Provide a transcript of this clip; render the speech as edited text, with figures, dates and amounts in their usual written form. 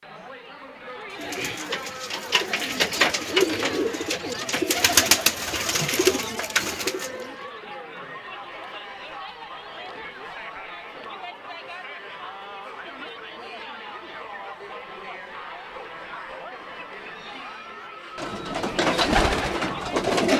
(no speech)